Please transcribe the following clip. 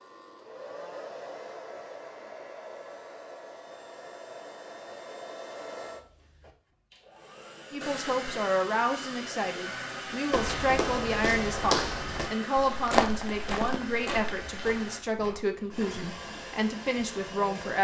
People's hopes are aroused and excited. We will strike while the iron is hot, and call upon them to make one great effort to bring the struggle to a conclusion, and to finish with Rome forever.